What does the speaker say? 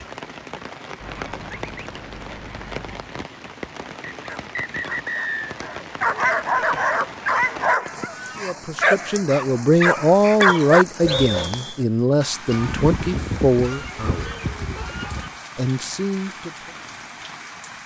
A prescription that will bring all right again in less than 24 hours and seem to